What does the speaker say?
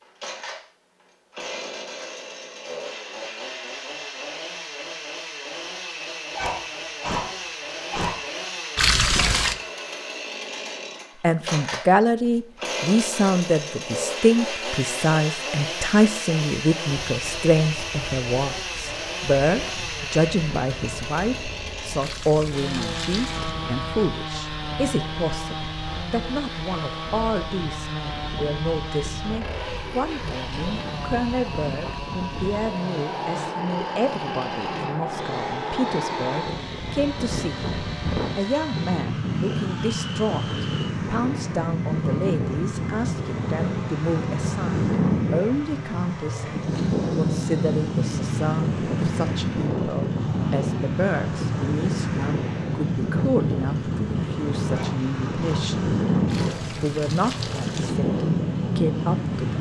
And from the gallery, we sounded the distinct, precise, enticingly rhythmical strains of her waltz. Berg, judging by his wife, thought all women weak and foolish. Is it possible that not one of all these men will notice me? One morning, Colonel Berg, whom Pierre knew as he knew everybody in Moscow and Petersburg, came to see him. A young man, looking distraught, pounced down on the ladies, asking them to move aside. Only Countess Helene, considering the society of such people as the Bergs in Islam, could be cool enough to refuse such an invitation, who were not friends, came up to them.